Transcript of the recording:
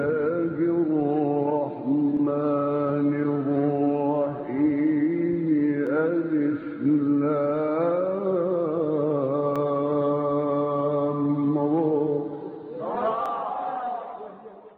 (no speech)